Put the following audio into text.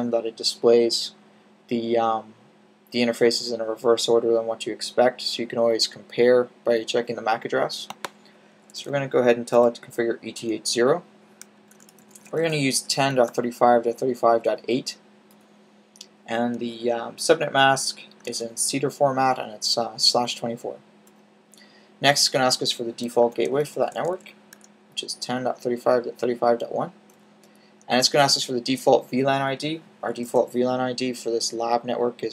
that it displays the interfaces in a reverse order than what you expect, so you can always compare by checking the MAC address. So we're going to go ahead and tell it to configure ET80. We're going to use 10.35.35.8, and the subnet mask is in CEDAR format, and it's /24. Next, it's going to ask us for the default gateway for that network, which is 10.35.35.1. And it's going to ask us for the default VLAN ID. Our default VLAN ID for this lab network is